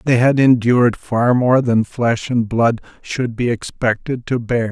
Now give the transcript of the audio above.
They had endured far more than flesh and blood should be expected to bear.